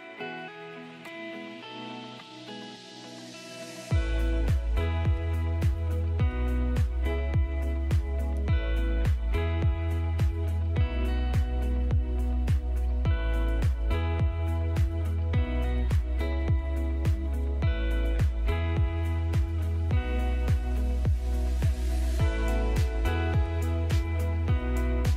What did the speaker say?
(no speech)